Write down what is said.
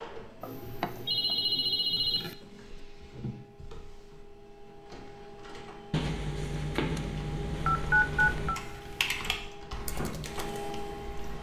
(no speech)